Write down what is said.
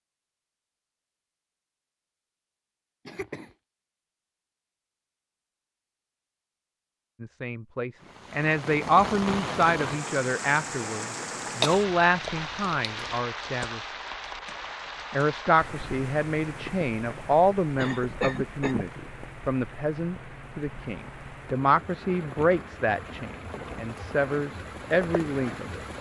the same place, and as they often lose sight of each other afterwards, no lasting ties are established. Aristocracy had made a chain of all the members of the community, from the peasant to the king. Democracy breaks that chain and severs every link of it.